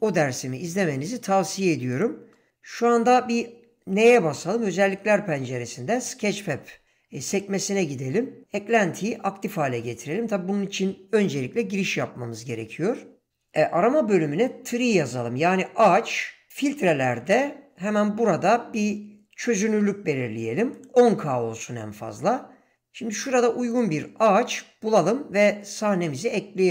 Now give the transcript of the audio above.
o dersimi izlemenizi tavsiye ediyorum. Şu anda bir neye basalım? Özellikler penceresinde Sketchfab sekmesine gidelim. Eklentiyi aktif hale getirelim. Tabi bunun için öncelikle giriş yapmamız gerekiyor. Arama bölümüne tree yazalım. Yani ağaç. Filtrelerde hemen burada bir çözünürlük belirleyelim. 10K olsun en fazla. Şimdi şurada uygun bir ağaç bulalım ve sahnemizi ekleyelim.